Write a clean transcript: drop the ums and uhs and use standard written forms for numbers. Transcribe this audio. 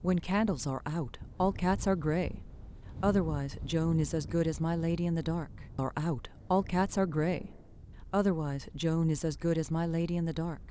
When candles are out, all cats are grey. Otherwise, Joan is as good as my lady in the dark. Are out, all cats are grey. Otherwise, Joan is as good as my lady in the dark.